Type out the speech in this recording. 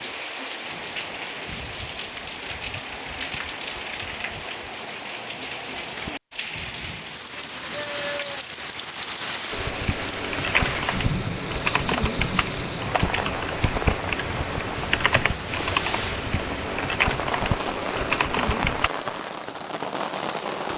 (no speech)